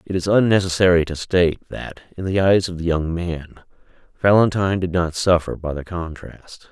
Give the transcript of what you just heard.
It is unnecessary to state that, in the eyes of the young man, Valentine did not suffer by the contrast.